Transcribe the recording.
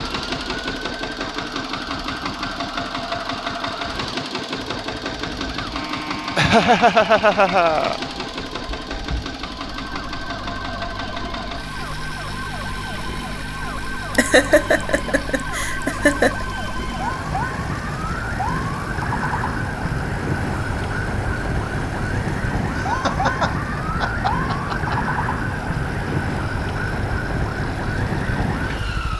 (no speech)